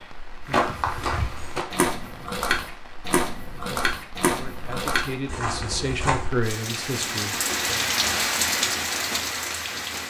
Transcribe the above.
Advocated a sensational period of its history.